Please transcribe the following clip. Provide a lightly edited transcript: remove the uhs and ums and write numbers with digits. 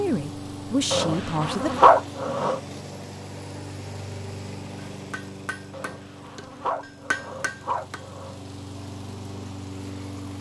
Mary, was she part of the...